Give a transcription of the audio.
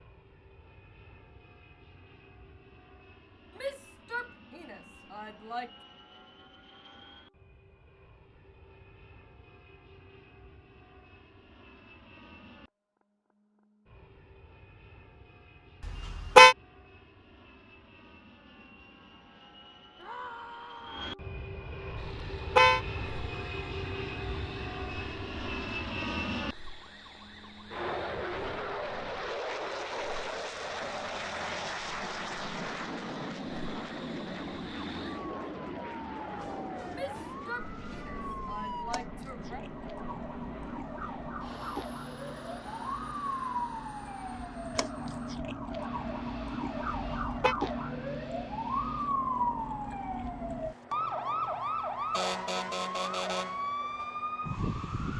Mr. Penis, I'd like...